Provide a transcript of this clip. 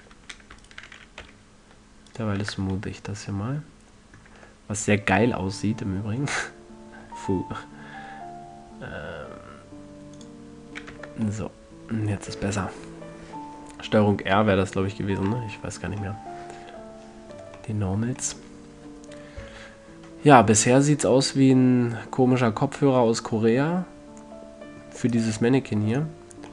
Derweil smooth ich das hier mal. Was sehr geil aussieht im Übrigen. Puh. So, jetzt ist besser. Steuerung R wäre das, glaube ich, gewesen, ne? Ich weiß gar nicht mehr. Die Normals. Ja, bisher sieht es aus wie ein komischer Kopfhörer aus Korea. Für dieses Mannequin hier.